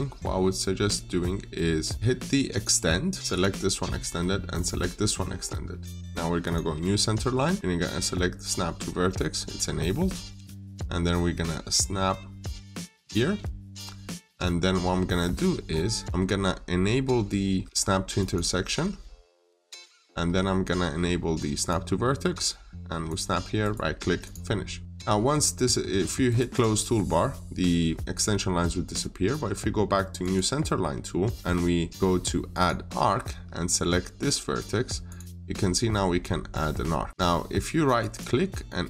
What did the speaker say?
what I would suggest doing is hit the extend, select this one extended and select this one extended. Now we're gonna go new center line and you're gonna select snap to vertex, it's enabled. And then we're gonna snap here. And then what I'm gonna do is I'm gonna enable the snap to intersection. And then I'm gonna enable the snap to vertex and we'll snap here, right click, finish. Now once this, if you hit close toolbar, the extension lines will disappear. But if we go back to new center line tool and we go to add arc and select this vertex, you can see now we can add an arc. Now if you right click and